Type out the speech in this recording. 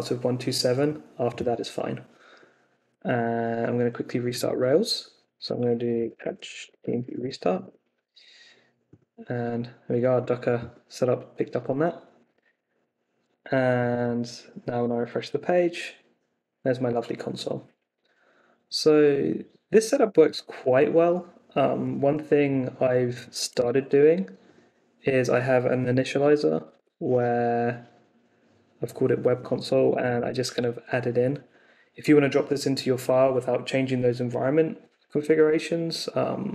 of 127. After that is fine. I'm going to quickly restart Rails. So I'm going to do catch tmp restart. And there we go, our Docker setup picked up on that. And now when I refresh the page, there's my lovely console. So this setup works quite well. One thing I've started doing is I have an initializer where I've called it web console, and I just kind of add it in. If you want to drop this into your file without changing those environment configurations,